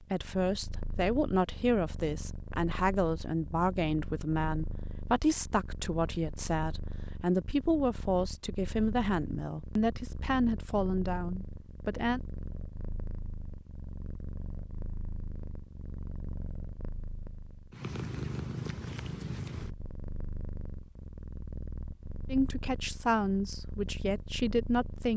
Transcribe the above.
At first they would not hear of this, and haggled and bargained with the man, but he stuck to what he had said, and the people were forced to give him the hand mill, and that his pen had fallen down. But to catch sounds which yet she did not think